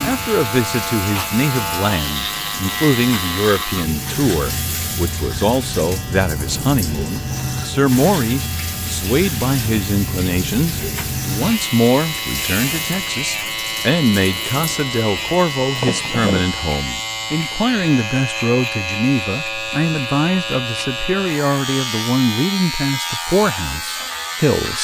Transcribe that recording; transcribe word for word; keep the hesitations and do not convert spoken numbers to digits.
After a visit to his native land, including the European tour, which was also that of his honeymoon, Sir Maurice, swayed by his inclinations, once more returned to Texas and made Casa del Corvo his permanent home. Inquiring the best road to Geneva, I am advised of the superiority of the one leading past the poorhouse hills.